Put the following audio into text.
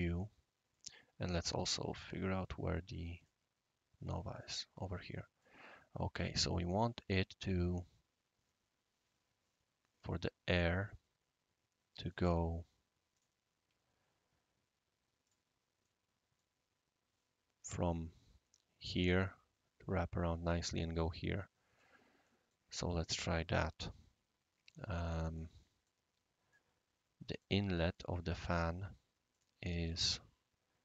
view. And let's also figure out where the nova is over here. Okay, so we want it to, for the air to go from here to wrap around nicely and go here. So let's try that. The inlet of the fan is